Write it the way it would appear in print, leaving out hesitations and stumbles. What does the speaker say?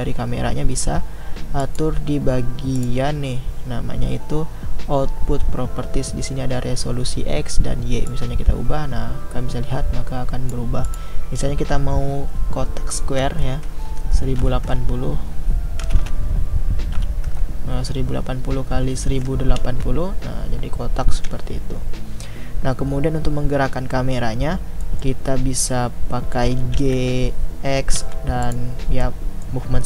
dari kameranya bisa atur di bagian nih namanya itu output properties. Di sini ada resolusi X dan Y, misalnya kita ubah, nah kalian bisa lihat maka akan berubah. Misalnya kita mau kotak square ya 1080 kali 1080, nah jadi kotak seperti itu. Nah kemudian untuk menggerakkan kameranya kita bisa pakai GX dan ya movement